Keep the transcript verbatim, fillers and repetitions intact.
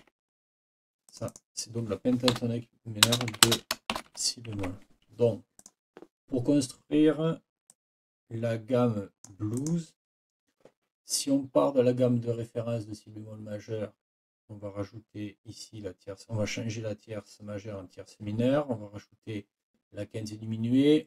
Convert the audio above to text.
Ça, c'est donc la pentatonique mineure de si bémol. Donc, pour construire la gamme blues, si on part de la gamme de référence de si bémol majeur, on va rajouter ici la tierce, on va changer la tierce majeure en tierce mineure, on va rajouter la quinte diminuée,